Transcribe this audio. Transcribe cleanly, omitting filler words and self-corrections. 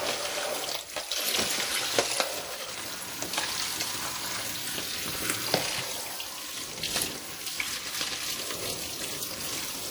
(no speech)